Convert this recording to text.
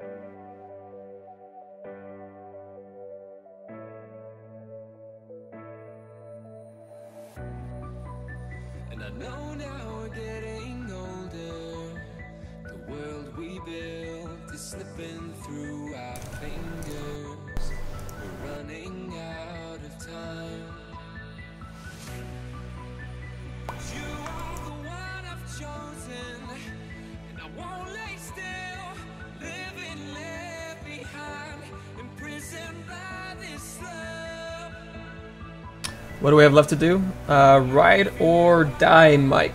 And I know now we're getting older. The world we built is slipping through our fingers. We're running out of time. You are the one I've chosen, and I won't lay still. Living left behind, imprisoned by this love. What do we have left to do? Ride or die, Mike.